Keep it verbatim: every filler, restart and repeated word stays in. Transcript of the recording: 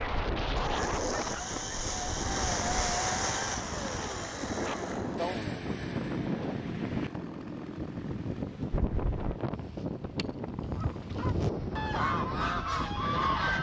(no speech)